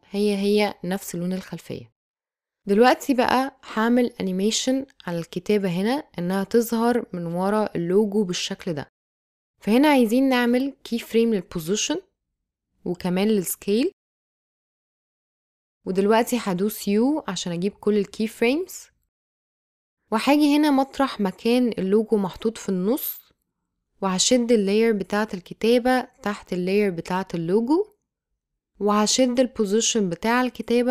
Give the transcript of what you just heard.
هي نفس لون الخلفية. دلوقتي بقى هعمل انيميشن على الكتابة هنا انها تظهر من ورا اللوجو بالشكل ده. فهنا عايزين نعمل كي فريم للبوزيشن وكمان للسكيل، ودلوقتي هدوس يو عشان اجيب كل الكي فريمز، وهاجي هنا مطرح مكان اللوجو محطوط في النص وهشد اللاير بتاعة الكتابة تحت اللاير بتاعة اللوجو، وهشد البوزيشن بتاع الكتابة